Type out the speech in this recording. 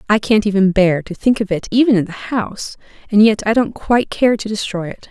I can't even bear to think of it even in the house, and yet I don't quite care to destroy it.